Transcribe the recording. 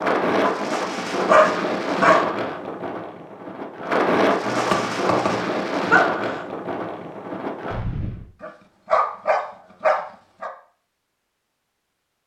(no speech)